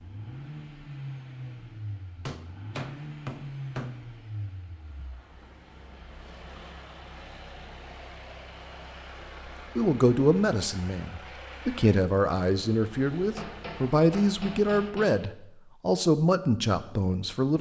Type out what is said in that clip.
We will go to a medicine man. We can't have our eyes interfered with, for by these we get our bread. Also mutton chop bones for little